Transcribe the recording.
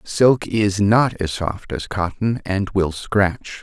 Silk is not as soft as cotton and will scratch.